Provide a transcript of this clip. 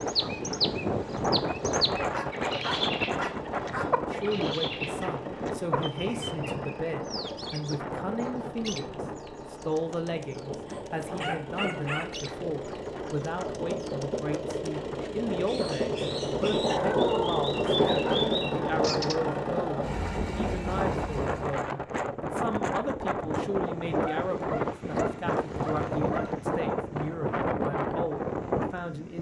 surely wake the sun. So he hastened to the bed, and with cunning fingers stole the leggings, as he had done the night before, without waking the great sleeper. In the old days, both the head of the lance and the arrow were of gold, even knives were of gold. But some other people surely made the arrow points that are scattered throughout the United States and Europe by Napoleon, found in